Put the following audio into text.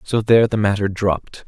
So there the matter dropped.